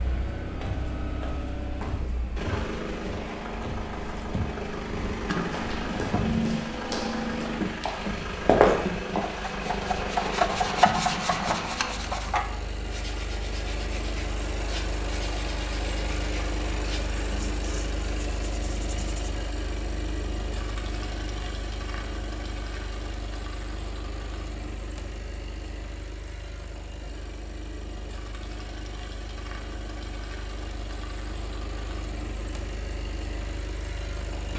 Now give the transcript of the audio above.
(no speech)